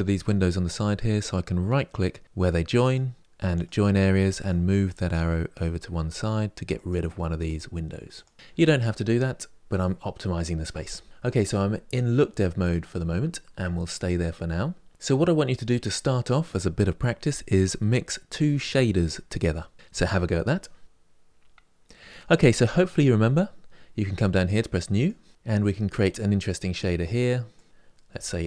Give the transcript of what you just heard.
these windows on the side here, so I can right click where they join and join areas and move that arrow over to one side to get rid of one of these windows. You don't have to do that, but I'm optimizing the space. Okay, so I'm in Look Dev mode for the moment and we'll stay there for now. So what I want you to do to start off as a bit of practice is mix two shaders together. So have a go at that. Okay, so hopefully you remember, you can come down here to press New and we can create an interesting shader here. Let's say